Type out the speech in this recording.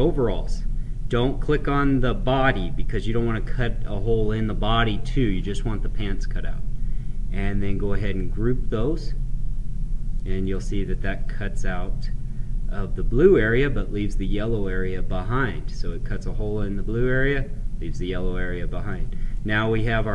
Overalls. Don't click on the body because you don't want to cut a hole in the body too. You just want the pants cut out. And then go ahead and group those. And you'll see that that cuts out of the blue area but leaves the yellow area behind. So it cuts a hole in the blue area, leaves the yellow area behind. Now we have our